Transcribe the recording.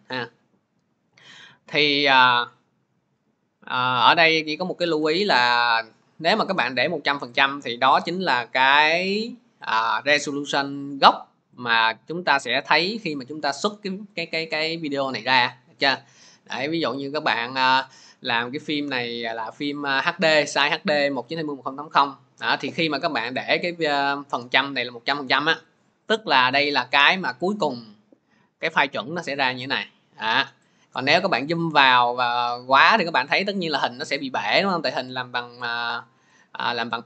Thì ở đây chỉ có một cái lưu ý là nếu mà các bạn để 100% thì đó chính là cái resolution gốc mà chúng ta sẽ thấy khi mà chúng ta xuất cái video này ra, được chưa? Đấy, ví dụ như các bạn làm cái phim này là phim HD, size HD 1920x1080 thì khi mà các bạn để cái phần trăm này là 100% á, tức là đây là cái mà cuối cùng cái file chuẩn nó sẽ ra như thế này. Còn nếu các bạn zoom vào và quá thì các bạn thấy tất nhiên là hình nó sẽ bị bể, đúng không? Tại hình làm bằng